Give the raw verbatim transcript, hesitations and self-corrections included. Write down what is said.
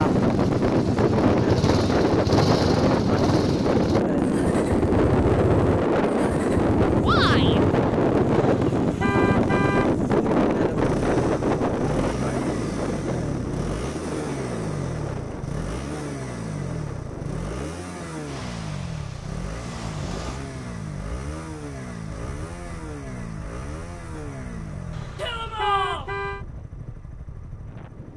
(no speech)